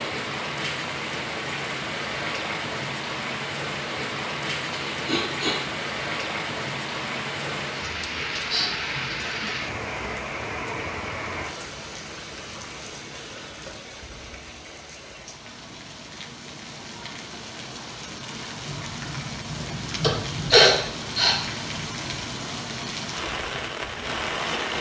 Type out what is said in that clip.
(no speech)